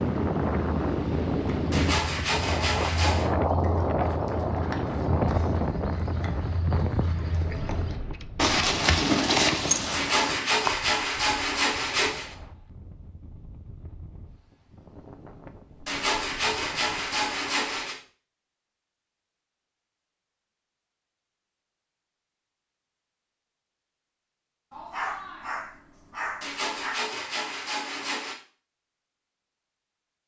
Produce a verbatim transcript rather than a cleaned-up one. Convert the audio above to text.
(no speech)